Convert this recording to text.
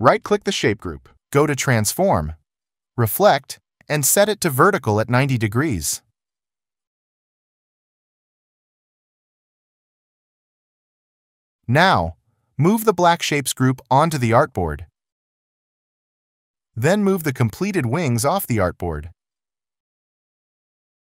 Right-click the shape group, go to Transform, Reflect, and set it to vertical at 90 degrees. Now, move the Black Shapes group onto the artboard. Then move the completed wings off the artboard.